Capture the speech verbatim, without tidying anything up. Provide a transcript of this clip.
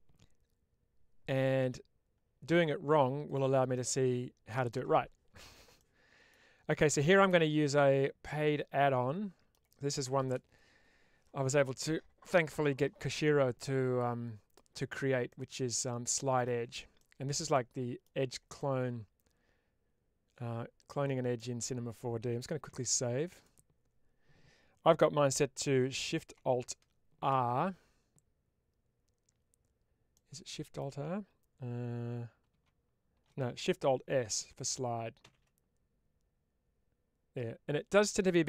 And doing it wrong will allow me to see how to do it right. Okay, so here I'm going to use a paid add-on. This is one that I was able to thankfully get Koshiro to um, to create, which is um, Slide Edge. And this is like the Edge clone, uh, cloning an Edge in Cinema four D. I'm just going to quickly save. I've got mine set to Shift Alt R. Is it Shift Alt R? Uh, no, Shift Alt S for slide. Yeah, and it does tend to be a bit